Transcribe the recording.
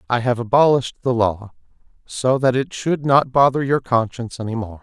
I have abolished the law, so that it should not bother your conscience anymore.